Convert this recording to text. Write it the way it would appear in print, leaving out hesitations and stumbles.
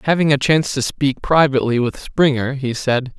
Having a chance to speak privately with Springer, he said,